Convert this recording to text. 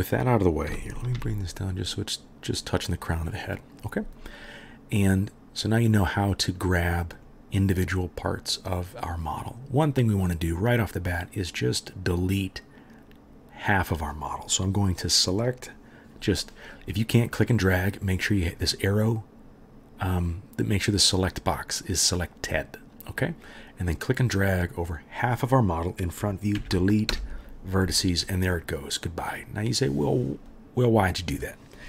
With that out of the way, here, let me bring this down just so it's just touching the crown of the head, okay? And so now you know how to grab individual parts of our model. One thing we want to do right off the bat is just delete half of our model. So I'm going to select, just, if you can't click and drag, make sure you hit this arrow, make sure the select box is selected, okay? And then click and drag over half of our model in front view, delete vertices, and there it goes. Goodbye. Now you say, well, why'd you do that?